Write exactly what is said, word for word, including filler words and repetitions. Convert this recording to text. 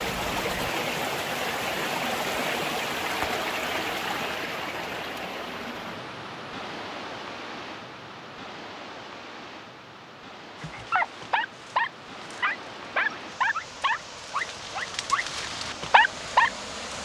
(no speech)